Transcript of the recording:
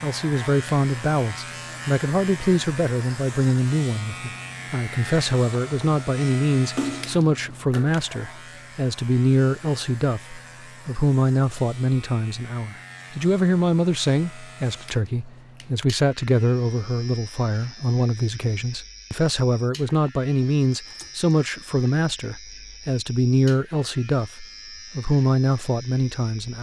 Elsie was very fond of ballads, and I could hardly please her better than by bringing a new one with me. I confess, however, it was not by any means so much for the master as to be near Elsie Duff, of whom I now thought many times an hour. "Did you ever hear my mother sing?" asked Turkey, as we sat together over her little fire on one of these occasions. I confess, however, it was not by any means so much for the master as to be near Elsie Duff, of whom I now thought many times an hour.